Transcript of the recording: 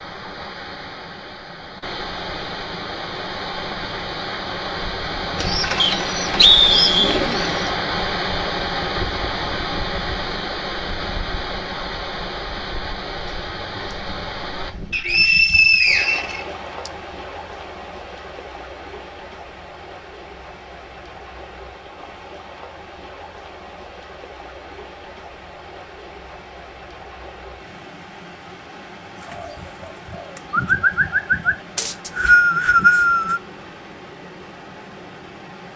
(no speech)